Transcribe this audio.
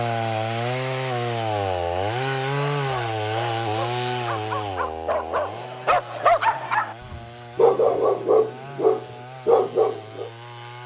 (no speech)